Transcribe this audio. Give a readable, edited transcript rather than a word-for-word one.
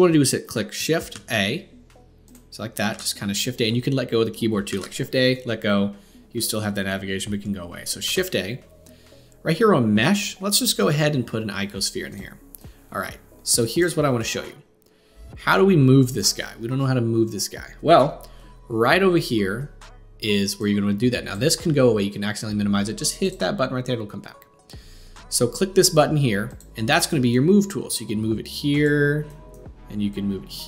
What to do is click Shift A. So like that, just kind of Shift A, and you can let go of the keyboard too. Like Shift A, let go. You still have that navigation, but it can go away. So Shift A. Right here on Mesh, let's just go ahead and put an icosphere in here. All right, so here's what I want to show you. How do we move this guy? We don't know how to move this guy. Well, right over here is where you're going to do that. Now this can go away. You can accidentally minimize it. Just hit that button right there. It'll come back. So click this button here, and that's going to be your move tool. So you can move it here, and you can move it